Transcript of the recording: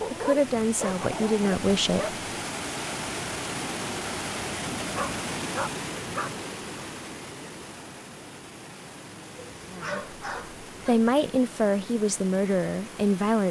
He could have done so, but he did not wish it. They might infer he was the murderer, and violent